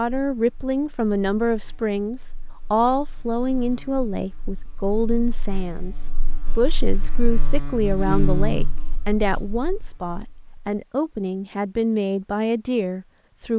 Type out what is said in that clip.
water rippling from a number of springs, all flowing into a lake with golden sands. Bushes grew thickly around the lake, and at one spot an opening had been made by a deer through